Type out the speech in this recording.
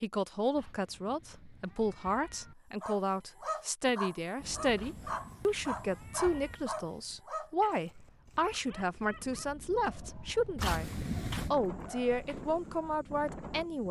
He got hold of Kat's rod and pulled hard and called out, "Steady there, steady. You should get 2 Nicholas dolls. Why? I should have my 2 cents left, shouldn't I? Oh dear, it won't come out right anyway."